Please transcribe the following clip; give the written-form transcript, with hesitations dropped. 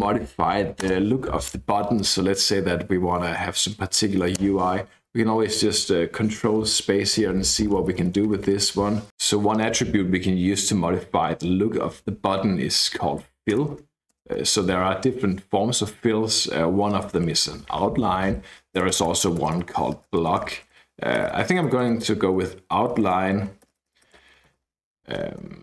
modify the look of the buttons. So let's say that we want to have some particular UI. We can always just control space here and see what we can do with this one. So one attribute we can use to modify the look of the button is called fill. So there are different forms of fills. One of them is an outline. There is also one called block. I think I'm going to go with outline.